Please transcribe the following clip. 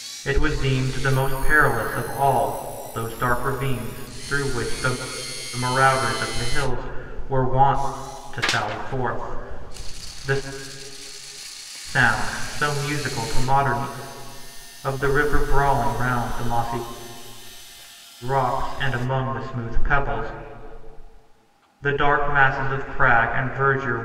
It was deemed the most perilous of all those dark ravines through which the marauders of the hills were wont to sally forth. The sound, so musical to modern of the river brawling round the mossy rocks and among the smooth pebbles, the dark masses of crag and verdure